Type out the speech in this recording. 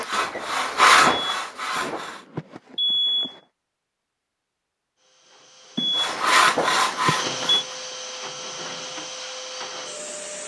(no speech)